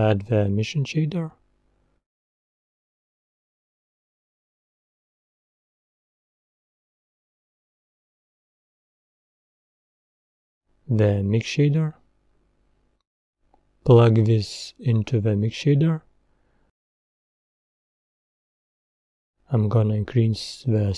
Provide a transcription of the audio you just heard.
add the emission shader. The mix shader. Plug this into the mix shader. I'm gonna increase the